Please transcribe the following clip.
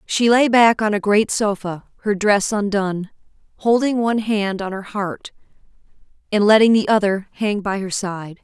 She lay back on a great sofa, her dress undone, holding one hand on her heart and letting the other hang by her side.